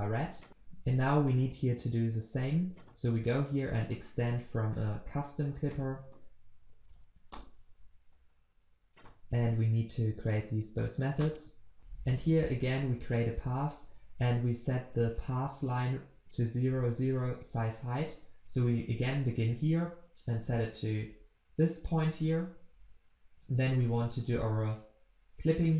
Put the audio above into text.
red. And now we need here to do the same. So we go here and extend from a custom clipper. And we need to create these both methods. And here again, we create a path and we set the path line to 0, 0 size height. So we again begin here and set it to this point here. Then we want to do our clipping